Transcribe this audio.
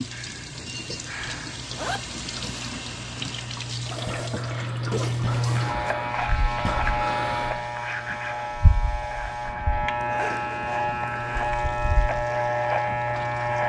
(no speech)